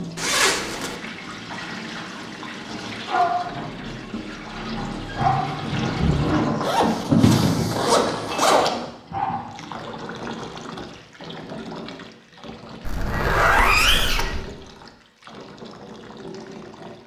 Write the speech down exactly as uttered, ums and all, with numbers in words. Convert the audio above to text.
(no speech)